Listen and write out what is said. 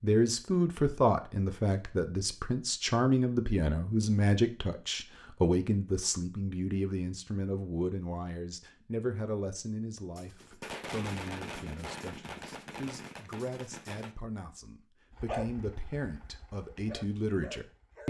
There is food for thought in the fact that this Prince Charming of the piano, whose magic touch awakened the sleeping beauty of the instrument of wood and wires, never had a lesson in his life from a mere piano specialist. His gratis ad parnassum became the parent of etude literature.